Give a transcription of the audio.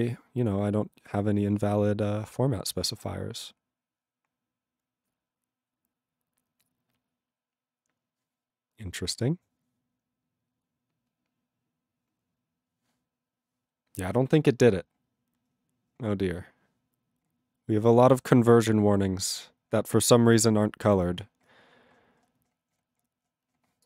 you know, I don't have any invalid format specifiers. Interesting. Yeah, I don't think it did it. Oh dear. We have a lot of conversion warnings that for some reason aren't colored.